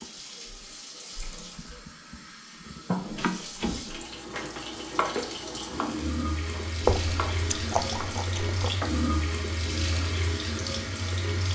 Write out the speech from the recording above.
(no speech)